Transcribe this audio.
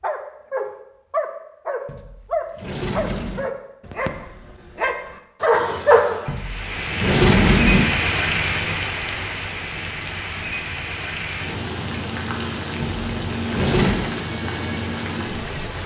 (no speech)